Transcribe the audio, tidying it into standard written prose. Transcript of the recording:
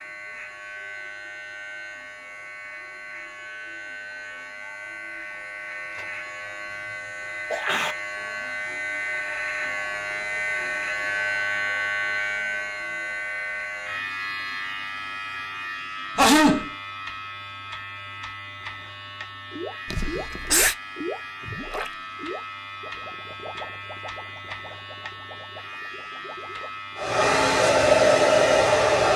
(no speech)